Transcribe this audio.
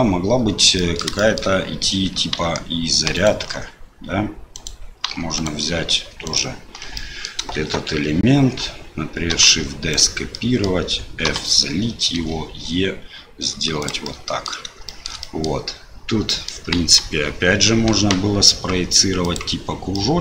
Могла быть какая-то идти типа и зарядка, да? Можно взять тоже вот этот элемент, например, Shift-D скопировать, F залить его, E сделать вот так. Вот. Тут, в принципе, опять же можно было спроецировать типа кружочек.